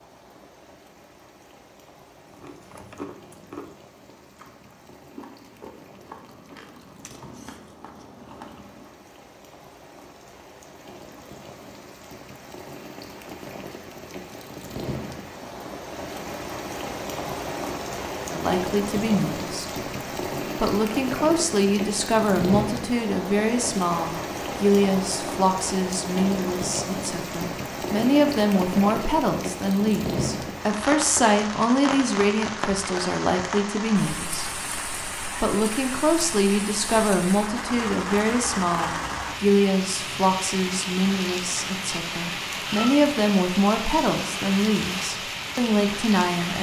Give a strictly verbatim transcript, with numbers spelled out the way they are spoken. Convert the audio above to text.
Likely to be noticed. But looking closely, you discover a multitude of very small gilias, phloxes, minguas, et cetera, many of them with more petals than leaves. At first sight, only these radiant crystals are likely to be noticed. But looking closely, you discover a multitude of very small gilias, phloxes, minguas, et cetera, many of them with more petals than leaves. Lake Tenaya